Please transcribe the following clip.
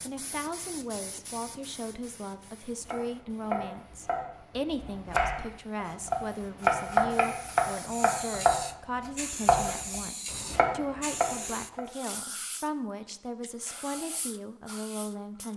In 1,000 ways, Walter showed his love of history and romance. Anything that was picturesque, whether it was a view or an old dirt, caught his attention at once, to a height called Blackford Hill, from which there was a splendid view of the lowland country.